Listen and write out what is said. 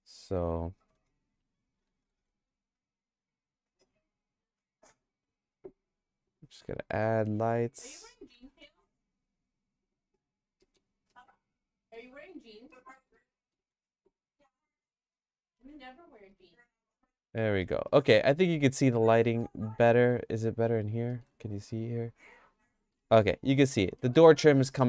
So I'm just gonna add lights. Are you wearing jeans? You never wear jeans. There we go. Okay, I think you can see the lighting better. Is it better in here? Can you see here? Okay, you can see it. The door trim is coming.